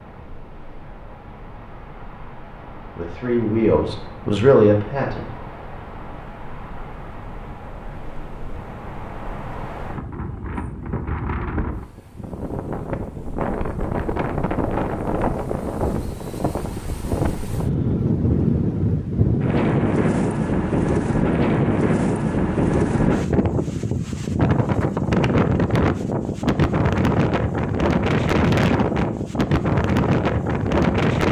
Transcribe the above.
with 3 wheels was really a patent.